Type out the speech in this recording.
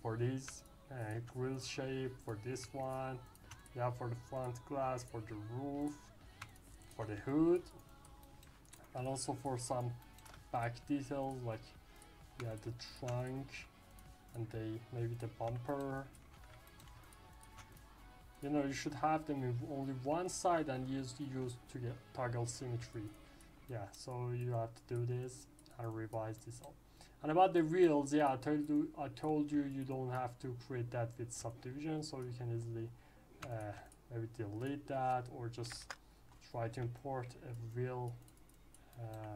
for this grill shape, for this one, yeah, for the front glass, for the roof, for the hood, and also for some back details like, yeah, the trunk and maybe the bumper. You know, you should have them in only one side and use to get toggle symmetry. Yeah, so you have to do this and revise this all. And about the wheels, yeah, I told you you don't have to create that with subdivision, so you can easily maybe delete that or just try to import a wheel